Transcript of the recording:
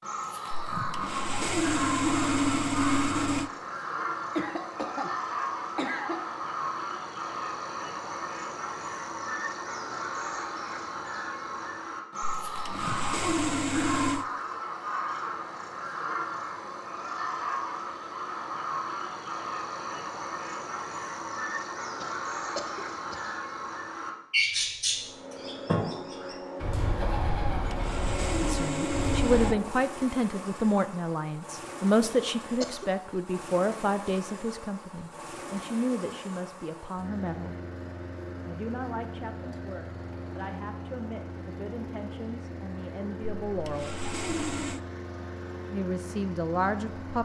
Would have been quite contented with the Morton alliance. The most that she could expect would be 4 or 5 days of his company, and she knew that she must be upon her mettle. I do not like Chaplin's work, but I have to admit the good intentions and the enviable laurels. He received a large